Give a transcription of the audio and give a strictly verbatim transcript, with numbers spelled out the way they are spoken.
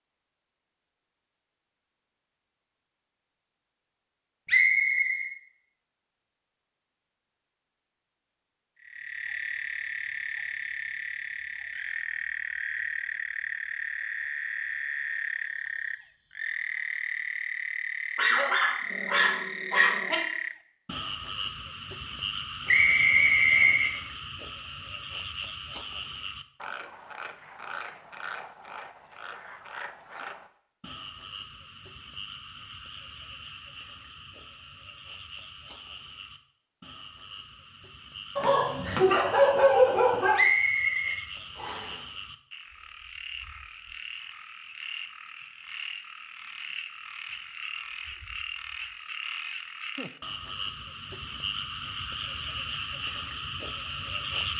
(no speech)